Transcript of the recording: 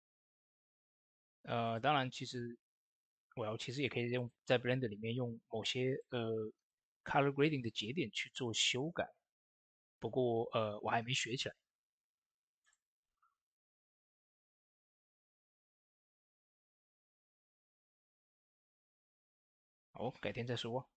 当然，其实也可以用在 Blender 里面用某些color grading 的节点去做修改，不过我还没学起来。好，改天再说。